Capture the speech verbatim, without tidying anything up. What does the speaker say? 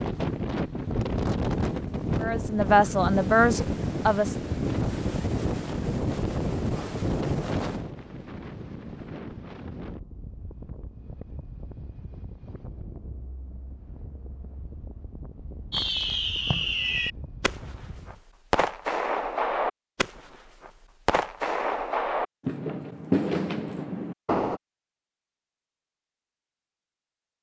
Birds in the vessel, and the birds of a...